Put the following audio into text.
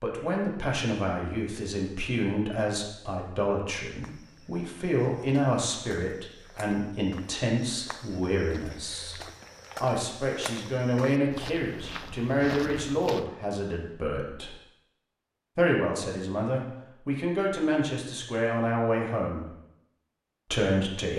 But when the passion of our youth is impugned as idolatry, we feel in our spirit an intense weariness. I expect she's going away in a carriage to marry the rich lord, hazarded Bert. Very well, said his mother. We can go to Manchester Square on our way home. Turned to